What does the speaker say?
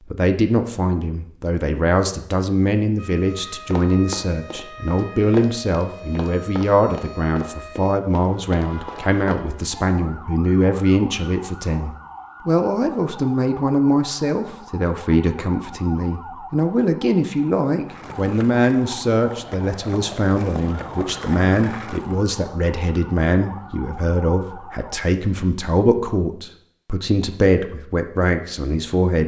But they did not find him, though they roused a dozen men in the village to join in the search, and old Bill himself, who knew every yard of the ground for 5 miles round, came out with the spaniel, who knew every inch of it for 10. "Well, I've often made one of myself," said Elfrida comfortingly, "and I will again if you like." When the man was searched, the letter was found on him, which the man, it was that red-headed man you have heard of, had taken from Talbot Court, put him to bed with wet rags on his forehead,